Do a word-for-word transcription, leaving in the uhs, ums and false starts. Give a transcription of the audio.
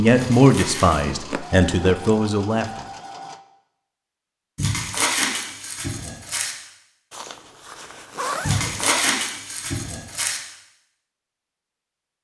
yet more despised, and to their foes a laughter.